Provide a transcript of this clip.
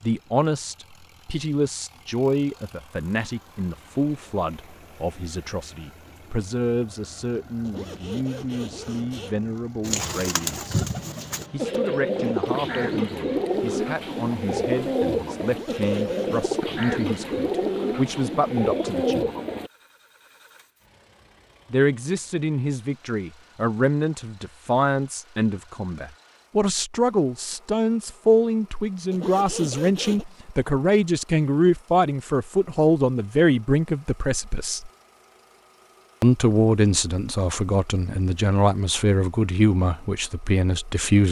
the honest, pitiless joy of a fanatic in the full flood of his atrocity preserves a certain dubiously venerable radiance. He stood erect in the half-open door, his hat on his head and his left hand thrust into his coat, which was buttoned up to the chin. There existed in his victory a remnant of defiance and of combat. What a struggle! Stones falling, twigs and grasses wrenching, the courageous kangaroo fighting for a foothold on the very brink of the precipice. Untoward incidents are forgotten in the general atmosphere of good humour which the pianist diffuses.